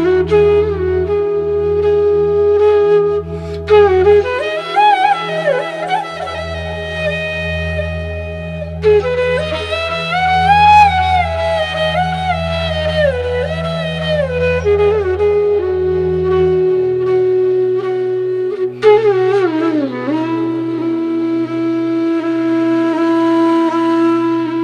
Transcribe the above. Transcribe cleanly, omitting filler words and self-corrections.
(no speech)